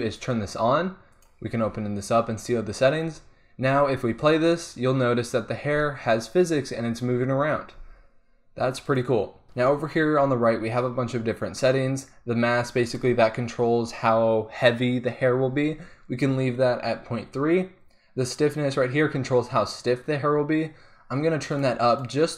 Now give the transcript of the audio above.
is turn this on. We can open this up and see the settings. Now if we play this, you'll notice that the hair has physics and it's moving around. That's pretty cool. Now over here on the right we have a bunch of different settings. The mass, basically that controls how heavy the hair will be. We can leave that at 0.3. The stiffness right here controls how stiff the hair will be. I'm going to turn that up just